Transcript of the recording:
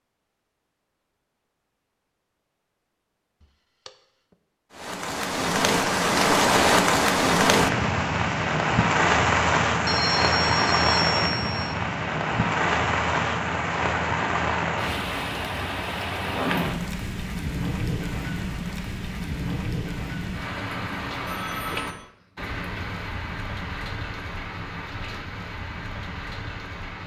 (no speech)